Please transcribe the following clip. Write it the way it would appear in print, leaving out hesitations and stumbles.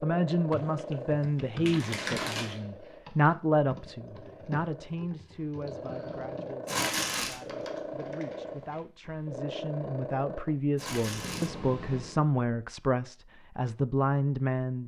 Imagine what must have been the haze of such a vision, not led up to, not attained to as by the gradual but reached without transition and without previous words. This book is somewhere expressed as the blind man